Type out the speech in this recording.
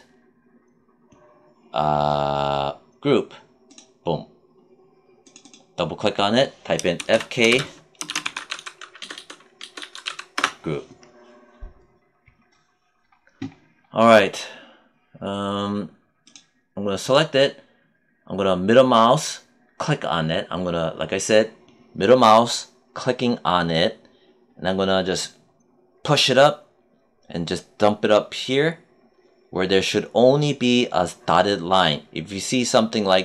group. Boom. Double click on it, type in FK group. Alright, I'm going to select it. I'm going to middle mouse, click on it. I'm going to, like I said, middle mouse, clicking on it. And I'm going to just push it up and just dump it up here where there should only be a dotted line. If you see something like